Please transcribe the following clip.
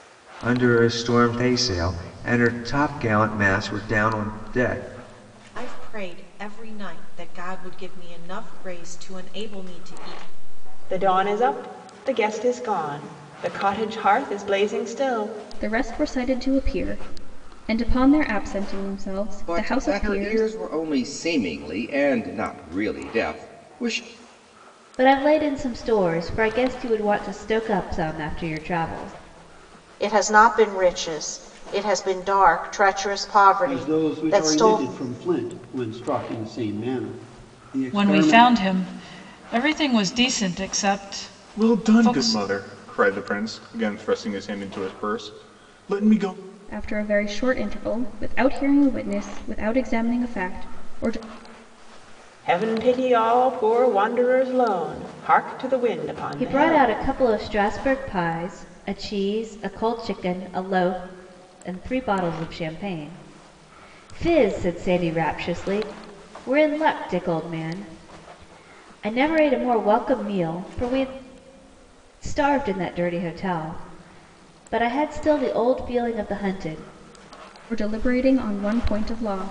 under a storm paysail, and her top-gallant masts were down on deck. I've prayed every night that God would give me enough grace to enable me to eat. The dawn is up, the guest is gone, the cottage hearth is blazing still. The rest were cited to appear, and upon their absenting themselves, but the House of Peers... her ears were only seemingly, and not really deaf, But I've laid in some stores, for I guessed you would want to stoke up some after your travels. It has not been riches. It has been dark, treacherous poverty. As those which are emitted from flint when struck in the same manner. When we found him, everything was decent except... Well done, good mother, cried the prince, again thrusting his hand into his purse. Let me go. After a very short interval, without hearing a witness, without examining a fact, or... Heaven pity all poor wanderers lone. Hark to the wind upon the hill. He brought out a couple of Strasbourg pies, a cheese, a cold chicken, a loaf, and 3 bottles of champagne. Fizz, said Sandy rapturously. We're in luck, Dick, old man. I never ate a more welcome meal, for we had starved in that dirty hotel. But I had still the old feeling of the hunted. We're deliberating on one point of law.